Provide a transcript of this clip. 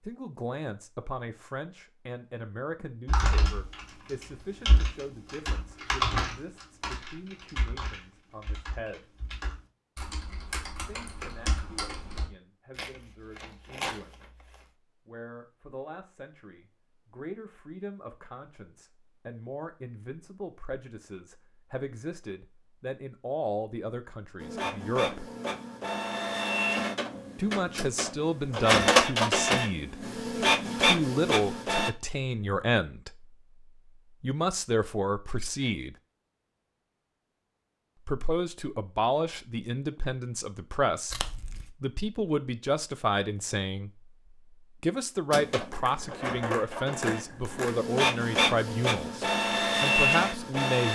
Single glance upon a French and an American newspaper is sufficient to show the difference which exists between the two nations on this head. Same tenacity of opinion has been observed in England, where, for the last century, greater freedom of conscience and more invincible prejudices have existed than in all the other countries of Europe. Too much has still been done to recede, too little to attain your end. You must therefore proceed. Propose to abolish the independence of the press, the people would be justified in saying, "Give us the right of prosecuting your offenses before the ordinary tribunals, and perhaps we may